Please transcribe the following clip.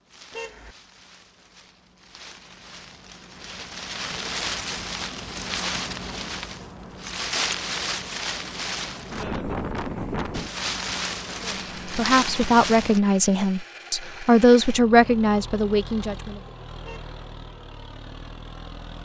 Perhaps without recognizing him, are those which are recognized by the waking judgment of